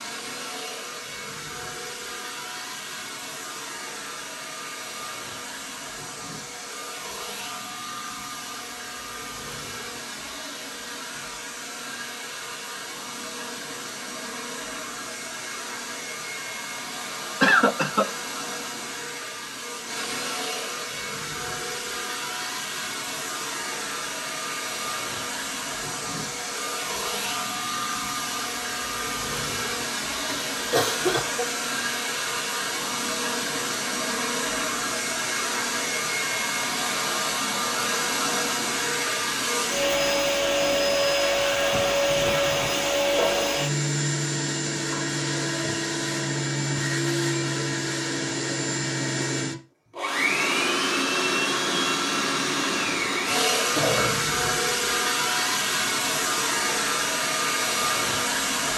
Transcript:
(no speech)